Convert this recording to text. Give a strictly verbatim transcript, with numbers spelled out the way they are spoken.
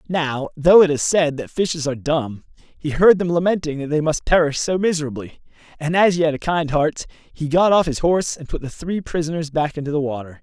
Now, though it is said that fishes are dumb, he heard them lamenting that they must perish so miserably, and as he had a kind heart, he got off his horse and put the three prisoners back into the water.